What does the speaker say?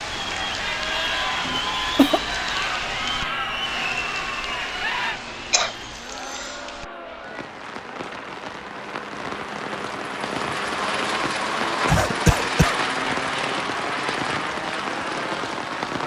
(no speech)